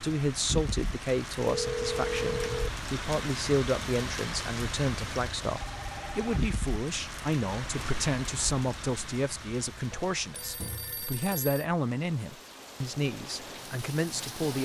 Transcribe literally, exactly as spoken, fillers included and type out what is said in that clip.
After we had salted the cave to our satisfaction, we partly sealed up the entrance and returned to Flagstaff. It would be foolish, I know, to pretend to sum up Dostoevsky as a contortionist, but he has that element in him. His knees, and commenced to pull the